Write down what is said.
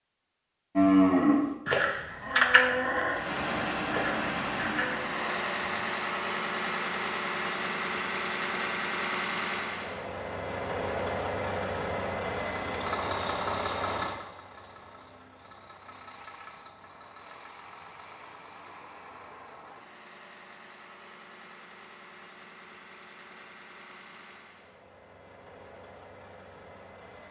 (no speech)